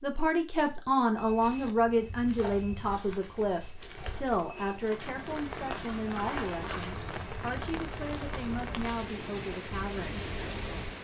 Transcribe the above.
The party kept on along the rugged, undulating top of the cliffs, till, after a careful inspection in all directions, Archie declared that they must now be over the cavern.